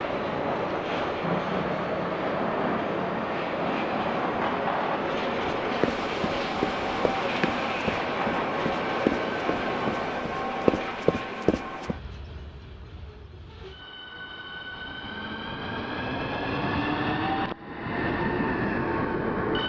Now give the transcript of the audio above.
(no speech)